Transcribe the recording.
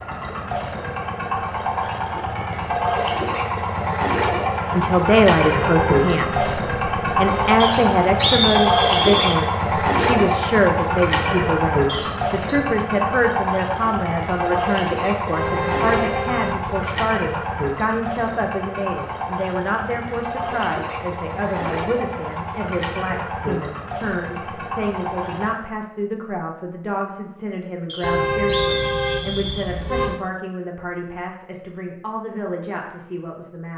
until daylight is close at hand. And as they had extra motives of vigilance, she was sure that they would keep her ready. The troopers had heard from their comrades on the return of the escort that the sergeant had, before starting, got himself up as a native, and they were not therefore surprised, as they otherwise would have been, at his black skin turned, saying that they could not pass through the crowd, for the dogs had scented him and growled fiercely, and would set up such a barking when the party passed as to bring all the village out to see what was the matter.